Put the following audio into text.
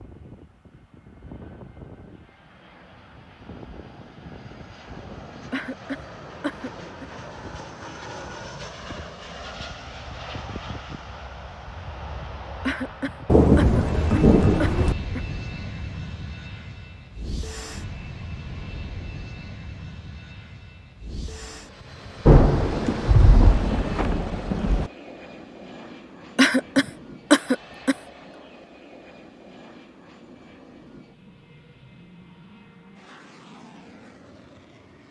(no speech)